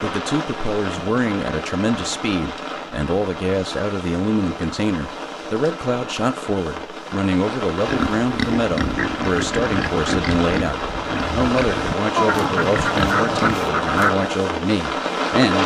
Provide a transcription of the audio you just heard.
with the two propellers whirring at a tremendous speed and all the gas out of the aluminum container, the Red Cloud shot forward, running over the level ground of the meadow where a starting course had been laid out. No mother could watch over her offspring more tenderly than I watch over me, and